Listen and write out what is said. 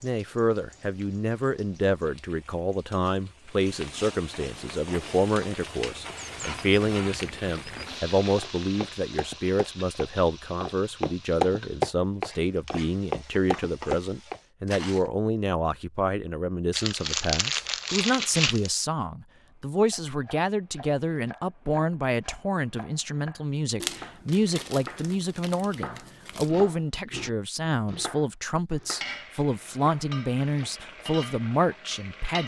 Nay, further, have you never endeavored to recall the time, place, and circumstances of your former intercourse, and failing in this attempt, have almost believed that your spirits must have held converse with each other in some state of being anterior to the present, and that you are only now occupied in a reminiscence of the past? It was not simply a song. The voices were gathered together and upborne by a torrent of instrumental music like the music of an organ, a woven texture of sounds, full of trumpets, full of flaunting banners, full of the march and pageant